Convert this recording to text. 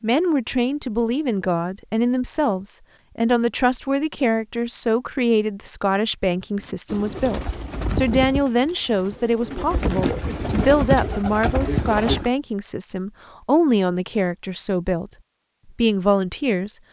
Men were trained to believe in God and in themselves, and on the trustworthy character so created the Scottish banking system was built. Sir Daniel then shows that it was possible to build up the marvelous Scottish banking system only on the character so built. Being volunteers,